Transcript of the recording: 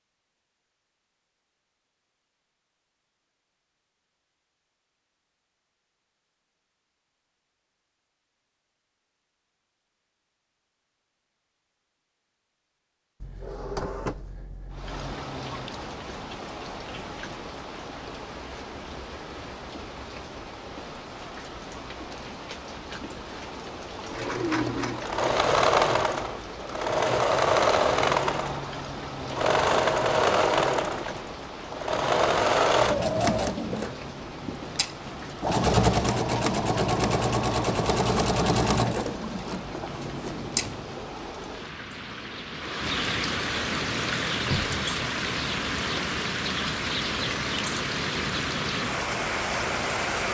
(no speech)